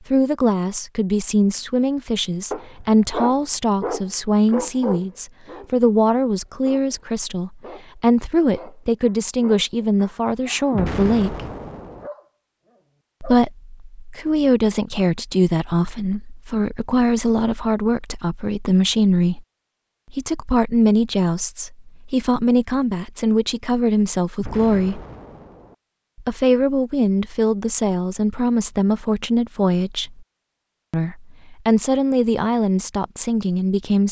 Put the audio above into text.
Through the glass could be seen swimming fishes and tall stalks of swaying seaweeds, for the water was clear as crystal, and through it they could distinguish even the farther shore of the lake. But Coo ee oh doesn't care to do that often, for it requires a lot of hard work to operate the machinery. He took part in many jousts. He fought many combats in which he covered himself with glory. A favorable wind filled the sails and promised them a fortunate voyage. And suddenly the island stopped sinking and became